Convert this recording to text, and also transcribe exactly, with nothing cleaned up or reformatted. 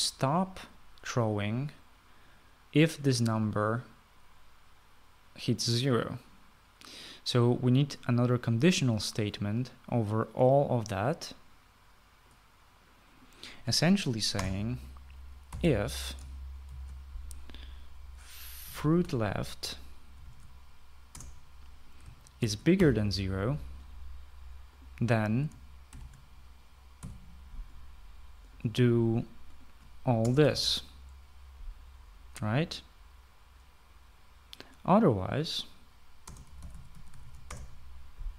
stop drawing if this number hits zero. So we need another conditional statement over all of that, essentially saying if fruit left is bigger than zero, then do all this, right? Otherwise,